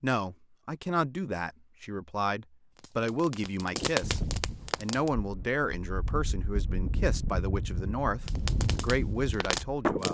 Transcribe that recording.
"No, I cannot do that," she replied, "but I will give you my kiss, and no one will dare injure a person who has been kissed by the Witch of the North, the great wizard I told you of."